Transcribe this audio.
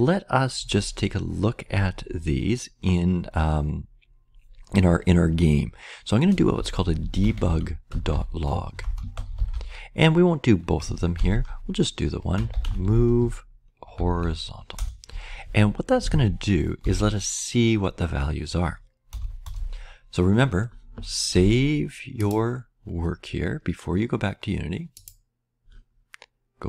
Let us just take a look at these in our game. So I'm going to do what's called a debug.log. And we won't do both of them here. We'll just do the one, move horizontal. And what that's going to do is let us see what the values are. So remember, save your work here before you go back to Unity.